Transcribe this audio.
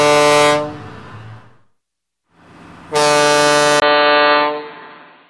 (no speech)